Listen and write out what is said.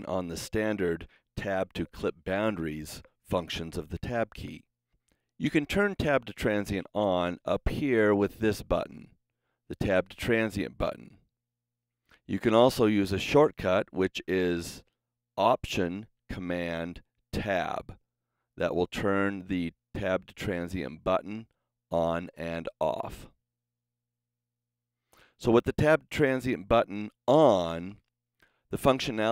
on the standard tab to clip boundaries functions of the tab key. You can turn tab to transient on up here with this button, the tab to transient button. You can also use a shortcut, which is Option Command Tab. That will turn the tab to transient button on and off. So with the tab to transient button on, the functionality